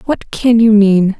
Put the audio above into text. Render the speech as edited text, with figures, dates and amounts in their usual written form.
What can you mean?